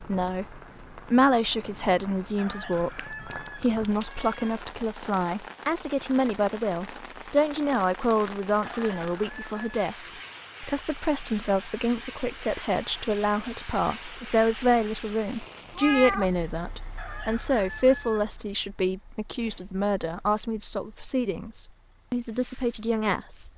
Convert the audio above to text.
No. Mallow shook his head and resumed his walk. He has not pluck enough to kill a fly. As to getting money by the will, don't you know I quarrelled with Aunt Selina a week before her death? Cuthbert pressed himself against the quickset hedge to allow her to pass, as there was very little room. Juliet may know that, and so, fearful lest he should be accused of the murder, asked me to stop the proceedings. He's a dissipated young ass,